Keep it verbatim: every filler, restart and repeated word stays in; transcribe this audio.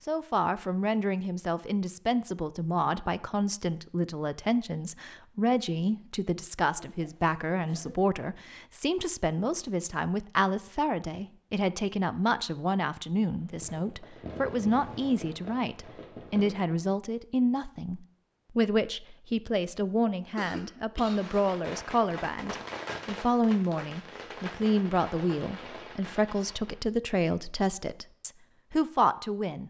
So far from rendering himself indispensable to Maud by constant little attentions, Reggie, to the disgust of his backer and supporter, seemed to spend most of his time with Alice Faraday. It had taken up much of one afternoon, this note, for it was not easy to write, and it had resulted in nothing. With which he placed a warning hand upon the brawler's collar band. The following morning, McLean brought the wheel, and Freckles took it to the trail to test it. Who fought to win?